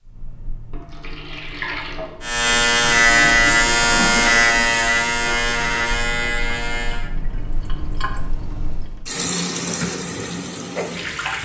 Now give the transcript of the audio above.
(no speech)